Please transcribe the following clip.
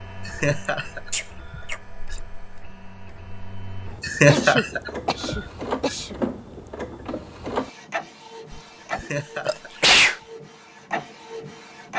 (no speech)